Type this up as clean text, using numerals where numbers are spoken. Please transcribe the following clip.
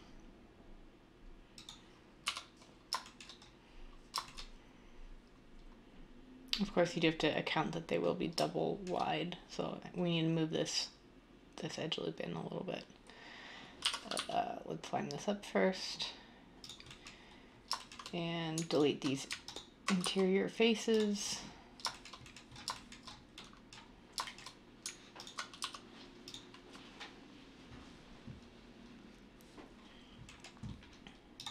Of course, you'd have to account that they will be double wide, so we need to move this edge loop in a little bit. Let's line this up first and delete these interior faces.